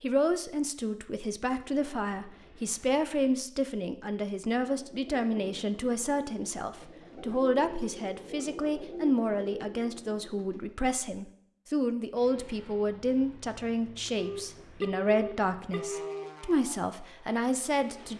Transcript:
He rose and stood with his back to the fire, his spare frame stiffening under his nervous determination to assert himself, to hold up his head physically and morally against those who would repress him. Soon the old people were dim, tottering shapes in a red darkness. To myself, and I said to